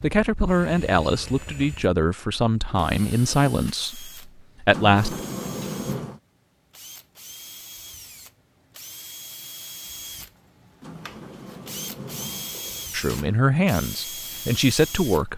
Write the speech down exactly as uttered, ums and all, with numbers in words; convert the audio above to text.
The caterpillar and Alice looked at each other for some time in silence. At last, mushroom in her hands, and she set to work